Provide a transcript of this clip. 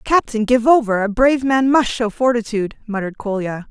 "Captain, give over! A brave man must show fortitude," muttered Kolya.